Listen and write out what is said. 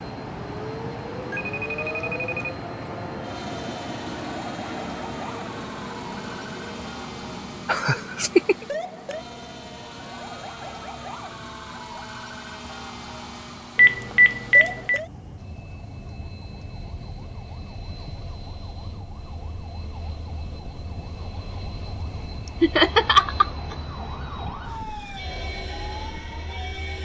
(no speech)